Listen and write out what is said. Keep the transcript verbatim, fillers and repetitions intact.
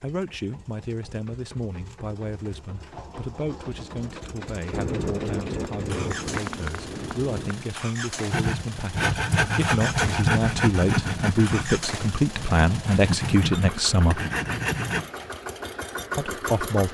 I wrote you, my dearest Emma, this morning by way of Lisbon, but a boat which is going to Torbay, having brought out a cargo of potatoes, will, I think, get home before the Lisbon packet. If not, it is now too late, and we will fix a complete plan and execute it next summer. Off Malta.